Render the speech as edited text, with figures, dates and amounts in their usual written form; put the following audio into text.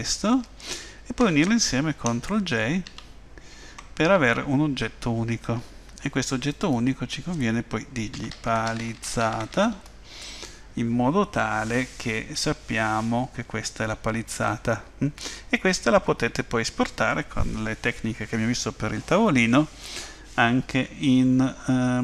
questo e poi unirlo insieme, CTRL J, per avere un oggetto unico. E questo oggetto unico ci conviene poi dirgli palizzata, in modo tale che sappiamo che questa è la palizzata, e questa la potete poi esportare con le tecniche che abbiamo visto per il tavolino anche in